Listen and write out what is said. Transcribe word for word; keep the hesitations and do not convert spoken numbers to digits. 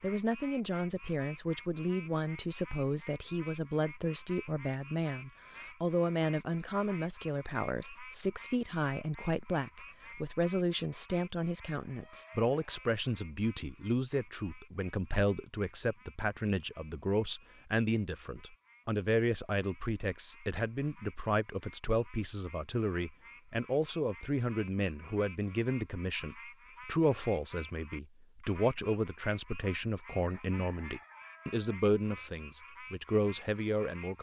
There was nothing in John's appearance which would lead one to suppose that he was a bloodthirsty or bad man, although a man of uncommon muscular powers, six feet high and quite black, with resolution stamped on his countenance. But all expressions of beauty lose their truth when compelled to accept the patronage of the gross and the indifferent. Under various idle pretexts, it had been deprived of its twelve pieces of artillery, and also of three hundred men who had been given the commission, true or false as may be, to watch over the transportation of corn in Normandy. Is the burden of things which grows heavier and more